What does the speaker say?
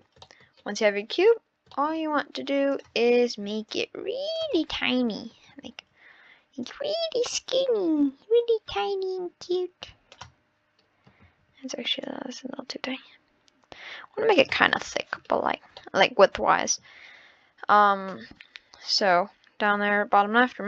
Once you have your cube, all you want to do is make it really tiny. Like really skinny, really tiny and cute. That's actually a little too tiny. I want to make it kind of thick, but like width-wise. So down there, bottom left.